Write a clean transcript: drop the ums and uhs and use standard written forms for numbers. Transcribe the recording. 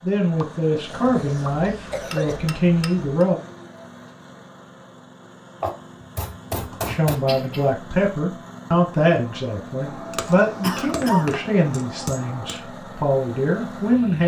Then with this carving knife, we'll continue the rub shown by the black pepper. Not that exactly, but you can't understand these things, Polly dear. Women have